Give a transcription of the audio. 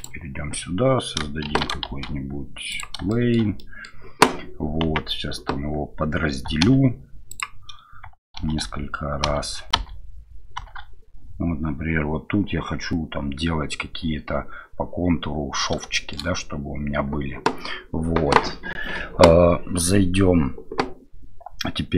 Перейдем сюда, создадим какой-нибудь plane. Вот, сейчас там его подразделю несколько раз. Вот, например, вот тут я хочу там делать какие-то по контуру шовчики, да, чтобы у меня были. Вот. Зайдем теперь